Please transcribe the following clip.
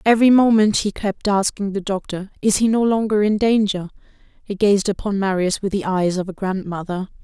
Every moment he kept asking the doctor, "Is he no longer in danger?" He gazed upon Marius with the eyes of a grandmother.